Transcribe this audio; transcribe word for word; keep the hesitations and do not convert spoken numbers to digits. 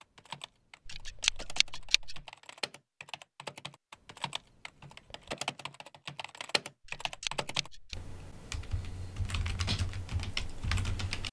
(no speech)